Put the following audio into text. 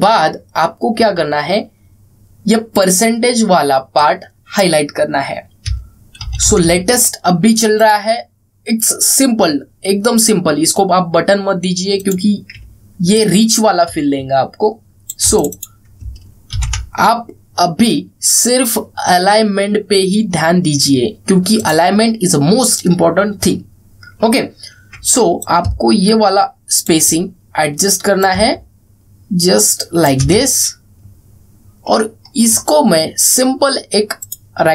बाद आपको क्या करना है, ये परसेंटेज वाला पार्ट हाईलाइट करना है। सो लेटेस्ट अब भी चल रहा है, इट्स सिंपल, एकदम सिंपल। इसको आप बटन मत दीजिए क्योंकि ये रीच वाला फील लेंगे आपको। सो आप अभी सिर्फ अलाइनमेंट पे ही ध्यान दीजिए क्योंकि alignment is a most important thing. Okay, सो आपको ये वाला स्पेसिंग एडजस्ट करना है जस्ट लाइक दिस, और इसको मैं सिंपल एक